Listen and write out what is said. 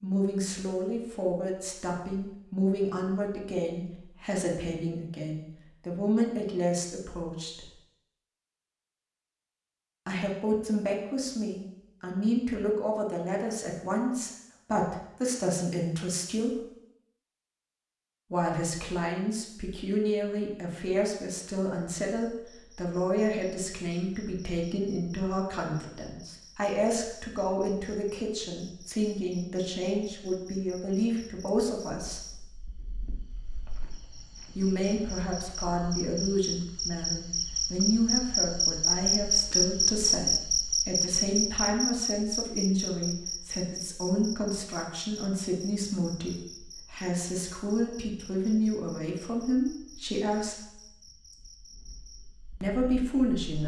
moving slowly forward, stopping, moving onward again, hesitating again. The woman at last approached. I have brought them back with me. I mean to look over the letters at once, but this doesn't interest you. While his client's pecuniary affairs were still unsettled, the lawyer had disclaimed to be taken into her confidence. I asked to go into the kitchen, thinking the change would be a relief to both of us. You may perhaps pardon the allusion, madam, when you have heard what I have still to say. At the same time, her sense of injury set its own construction on Sidney's motive. Has his cruelty driven you away from him? She asked. Never be foolish enough.